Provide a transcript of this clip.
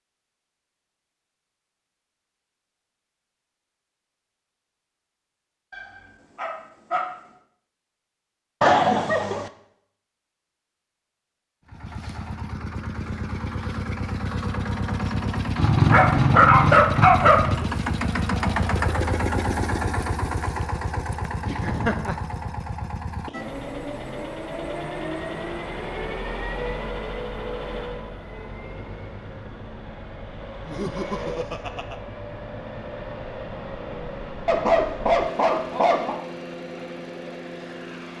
(no speech)